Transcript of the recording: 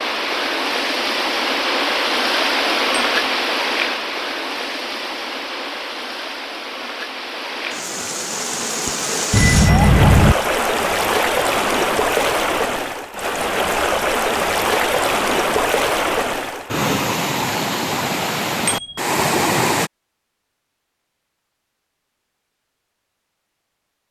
(no speech)